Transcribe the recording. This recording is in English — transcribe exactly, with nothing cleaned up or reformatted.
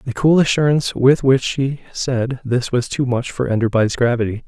The cool assurance with which she said this was too much for Enderby's gravity